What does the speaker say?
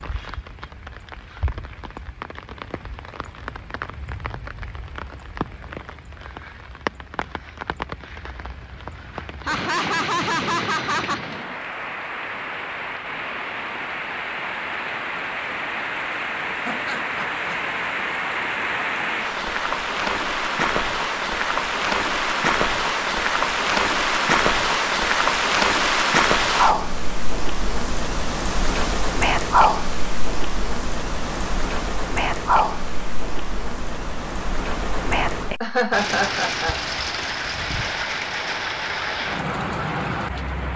(no speech)